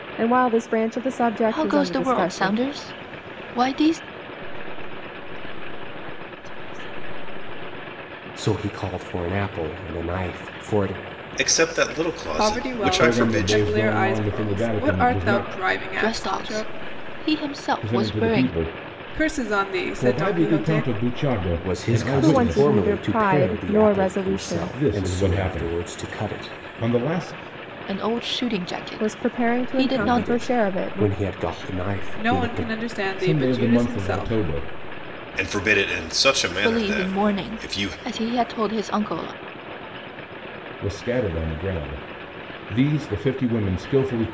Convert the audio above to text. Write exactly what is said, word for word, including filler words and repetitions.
And while this branch of the subject How is goes the world, Saunders? Why these... So he called for an apple and a knife for it. Except that little closet, which I forbid you. What art thou driving at, Sancho? He himself was wearing... Curses on thee, said Don Quixote. Was his custom formerly to pare the apple himself, and soon afterwards to cut it. On the last... An old shooting jacket. Was preparing to encounter a share of it. When he had got the knife. No one can understand thee but Judas himself. And forbid it in such a manner Believe that, in mourning, if you... as he had told his uncle, was scattered on the ground. These the fifty women skillfully